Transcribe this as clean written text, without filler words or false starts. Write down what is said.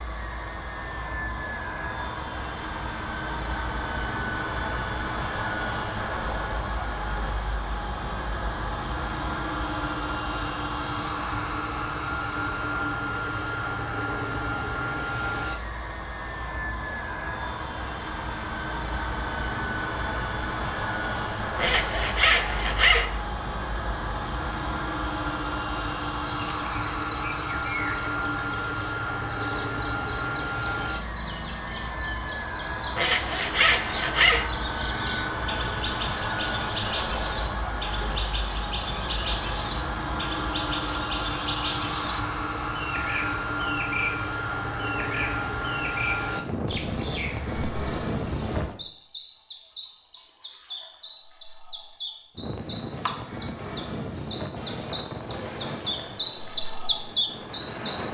(no speech)